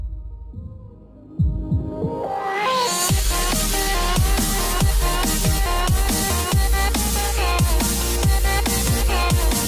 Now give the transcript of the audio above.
(no speech)